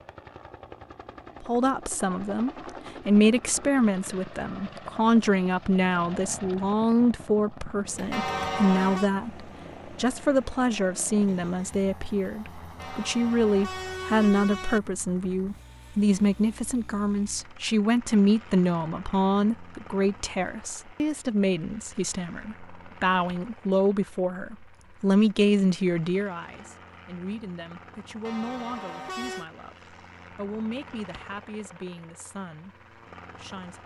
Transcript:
pulled up some of them, and made experiments with them, conjuring up now this longed-for person, and now that, just for the pleasure of seeing them as they appeared. But she really had another purpose in view. In these magnificent garments, she went to meet the gnome upon the great terrace. "Dearest of maidens," he stammered, bowing low before her, "let me gaze into your dear eyes, and read in them that you will no longer refuse my love, but will make me the happiest being the sun shines